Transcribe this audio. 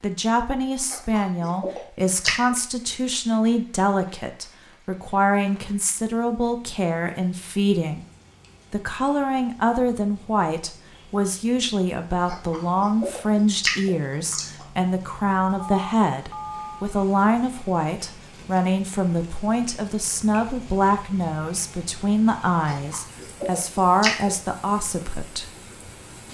The Japanese Spaniel is constitutionally delicate, requiring considerable care in feeding. The coloring other than white was usually about the long fringed ears and the crown of the head, with a line of white running from the point of the snub black nose between the eyes as far as the occiput.